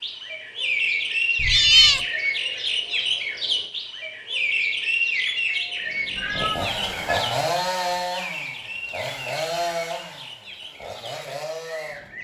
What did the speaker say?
(no speech)